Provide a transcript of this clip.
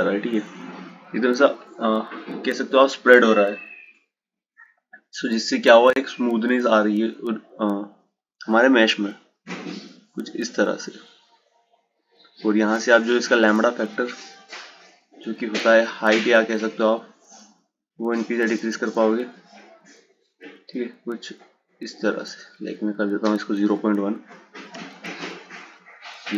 रहा है, ठीक है, एकदम सा कह सकते हो आप स्प्रेड हो रहा है। सो जिससे क्या हुआ, एक स्मूथनेस आ रही है हमारे मैश में कुछ इस तरह से। और यहाँ से आप जो इसका लैम्बडा फैक्टर जो कि होता है हाइट या कह सकते हो आप, वो इंक्रीज या डिक्रीज कर पाओगे, ठीक है, कुछ इस तरह से। लाइक मैं कर देता हूँ इसको 0.1।